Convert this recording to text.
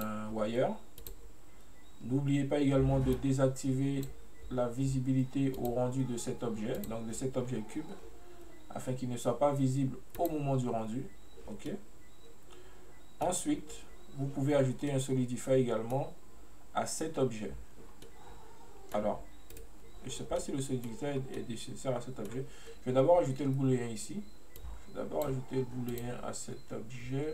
wire. N'oubliez pas également de désactiver la visibilité au rendu de cet objet, donc de cet objet cube, afin qu'il ne soit pas visible au moment du rendu. Ok. Ensuite, vous pouvez ajouter un Solidify également à cet objet. Alors, je ne sais pas si le Solidify est nécessaire à cet objet. Je vais d'abord ajouter le booléen ici. Je vais d'abord ajouter le booléen à cet objet.